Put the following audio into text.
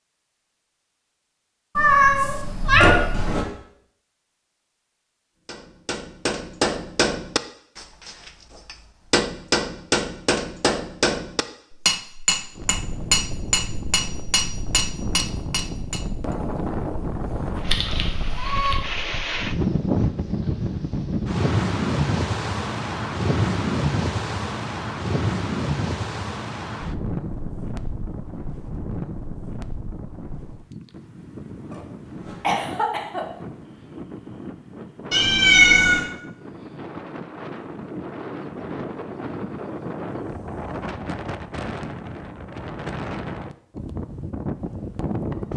(no speech)